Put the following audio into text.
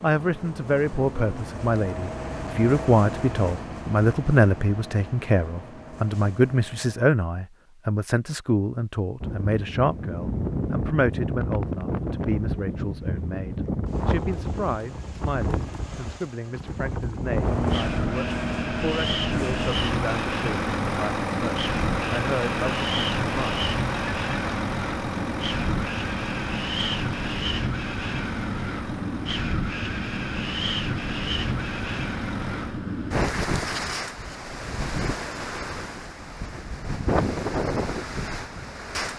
I have written to very poor purpose of my lady, if you require to be told that my little Penelope was taken care of, under my good mistress's own eye, and was sent to school and taught and made a sharp girl, and promoted when old enough to be Miss Rachel's own maid. She had been surprised, smiling, and scribbling Mr. Franklin's name on the line of work, before I could feel suddenly down the stairs in the private first. I heard Elvis' mind.